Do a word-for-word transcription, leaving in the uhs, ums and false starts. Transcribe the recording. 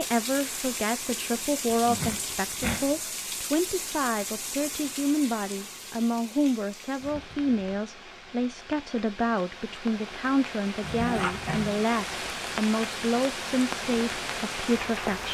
ever forget the triple horror of that spectacle? Twenty-five or thirty human bodies, among whom were several females, lay scattered about between the counter and the galley, and the last and most loathsome state of putrefaction.